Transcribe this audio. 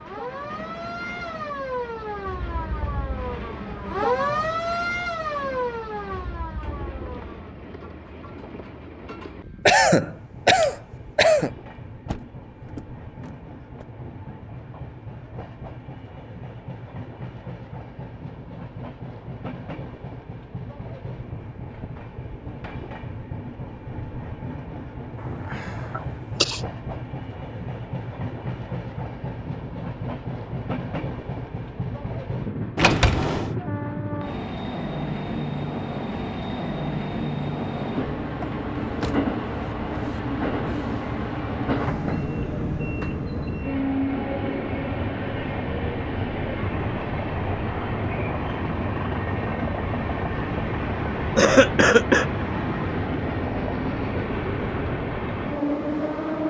(no speech)